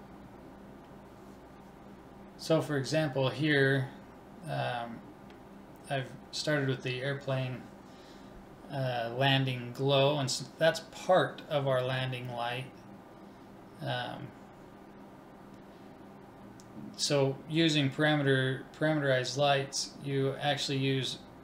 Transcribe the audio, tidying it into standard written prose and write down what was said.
So for example here, I've started with the airplane landing glow, and so that's part of our landing light. So using parameterized lights, you actually use